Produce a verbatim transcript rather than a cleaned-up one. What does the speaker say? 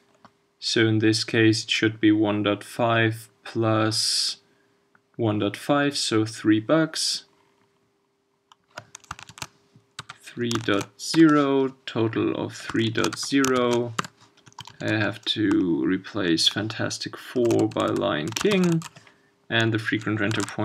So in this case, it should be one point five plus one point five, so three bucks. three point zero, total of three point zero. I have to replace Fantastic Four by Lion King, and the frequent renter point